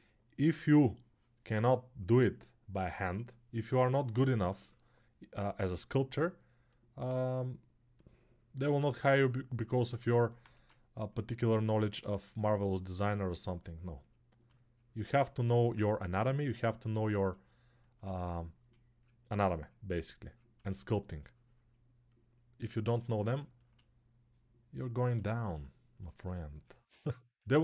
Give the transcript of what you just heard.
If you cannot do it by hand, if you are not good enough as a sculptor, they will not hire you because of your particular knowledge of marvelous designer or something. No. You have to know your anatomy, you have to know your anatomy, basically, and sculpting. If you don't know them, you're going down, my friend.